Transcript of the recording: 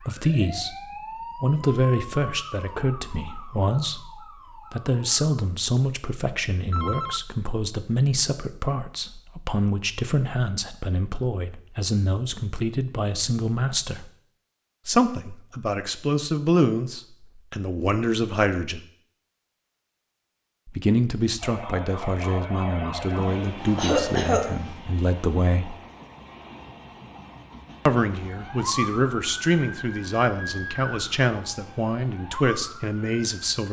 Of these, one of the very first that occurred to me was, that there is seldom so much perfection in works composed of many separate parts, upon which different hands had been employed, as in those completed by a single master. Something about explosive balloons and the wonders of hydrogen. Beginning to be struck by Defarge's manner, Mr. Lorry looked dubiously at him and led the way. Hovering here would see the river streaming through these islands in countless channels that wind and twist in a maze of silver